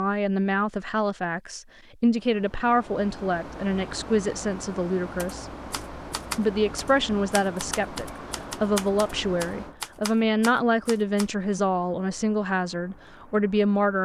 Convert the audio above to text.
eye and the mouth of Halifax indicated a powerful intellect and an exquisite sense of the ludicrous. But the expression was that of a skeptic, of a voluptuary, of a man not likely to venture his all on a single hazard, or to be a martyr